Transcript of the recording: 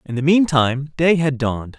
In the meantime, day had dawned.